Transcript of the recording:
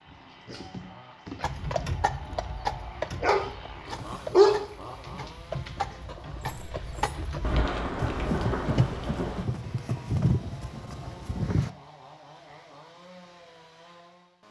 (no speech)